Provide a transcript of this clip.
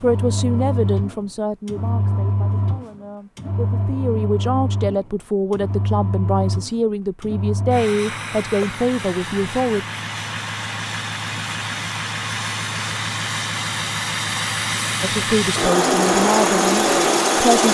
For it was soon evident from certain remarks made by the coroner that the theory which Archdale had put forward at the club and Bryce's hearing the previous day had gained favour with the authorities. That was predisposed to make an argument. Persons